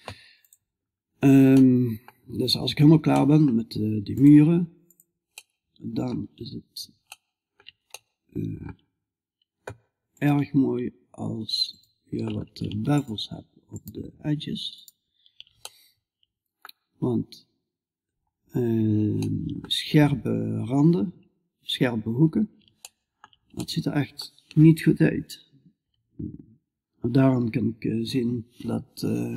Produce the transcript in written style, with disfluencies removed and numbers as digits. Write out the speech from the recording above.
Dus als ik helemaal klaar ben met die muren, dan is het erg mooi als je wat bevels hebt op de edges. Want scherpe randen, scherpe hoeken, dat ziet er echt niet goed uit. Daarom kan ik zien dat